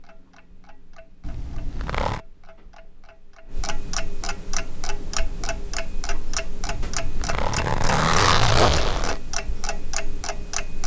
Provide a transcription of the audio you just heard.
(no speech)